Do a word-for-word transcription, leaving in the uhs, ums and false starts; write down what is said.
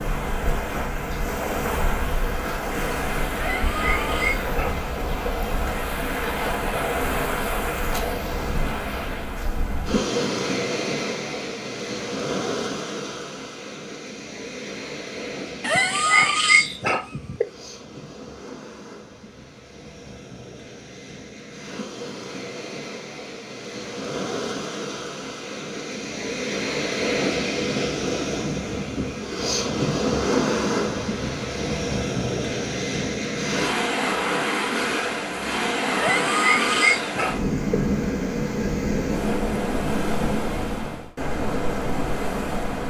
(no speech)